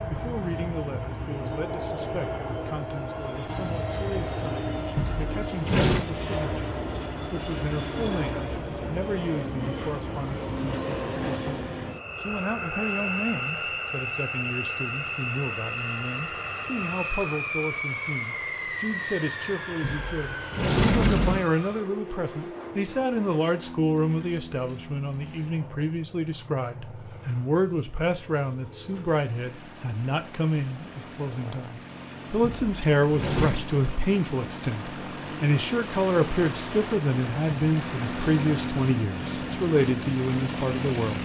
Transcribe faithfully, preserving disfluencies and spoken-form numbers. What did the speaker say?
Before reading the letter, he was led to suspect that its contents were a somewhat serious crime, the catching Jessica's signature, which was in her full name, never used in her correspondence with him since her first name. She went out with her young man, said a second-year student who knew about young men. Seeing how puzzled Phillotson seemed, Jude said as cheerfully as he could, "I'm going to buy her another little present." They sat in the large schoolroom of the establishment on the evening previously described, and word was passed round that Sue Bridehead had not come in at closing time. Phillotson's hair was brushed to a painful extent, and his shirt collar appeared stiffer than it had been for the previous twenty years. It's related to you in this part of the world.